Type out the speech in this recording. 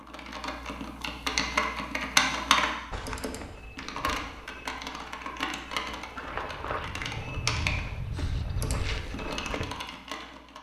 (no speech)